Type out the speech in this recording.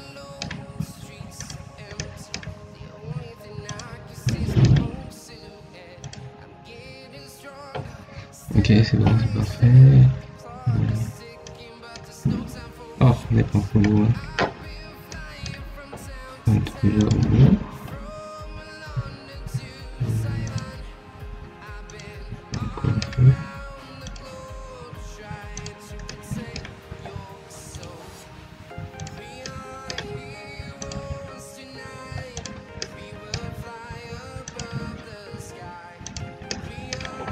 Ok, c'est bon, c'est parfait. Oh, on n'est pas en full loin. On est toujours bon. Encore un peu.